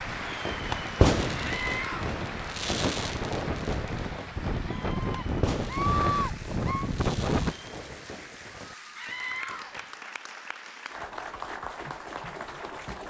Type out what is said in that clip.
(no speech)